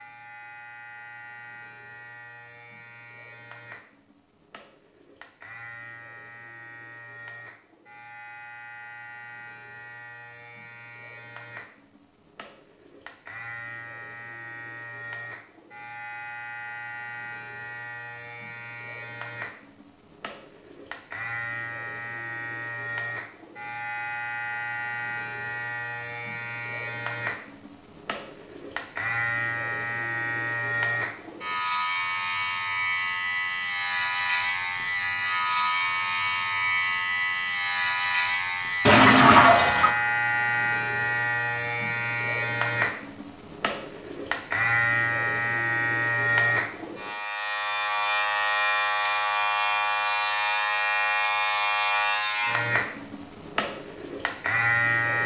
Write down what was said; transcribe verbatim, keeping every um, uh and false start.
(no speech)